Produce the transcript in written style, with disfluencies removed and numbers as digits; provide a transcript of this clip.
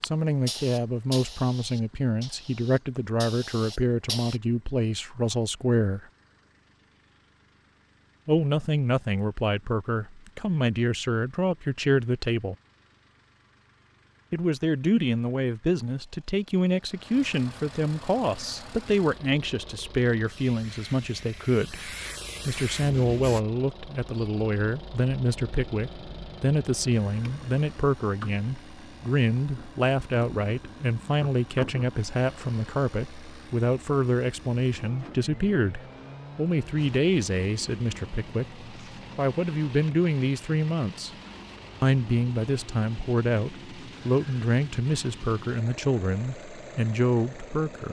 Summoning the cab of most promising appearance, he directed the driver to repair to Montague Place, Russell Square. "Oh, nothing, nothing," replied Perker. "Come, my dear sir, draw up your chair to the table." "It was their duty in the way of business to take you in execution for them costs, but they were anxious to spare your feelings as much as they could." Mr. Samuel Weller looked at the little lawyer, then at Mr. Pickwick, then at the ceiling, then at Perker again, grinned, laughed outright, and finally, catching up his hat from the carpet, without further explanation, disappeared. "Only 3 days, eh?" said Mr. Pickwick. "Why, what have you been doing these 3 months?" Wine being by this time poured out, Lowton drank to Mrs. Perker and the children, and Job to Perker.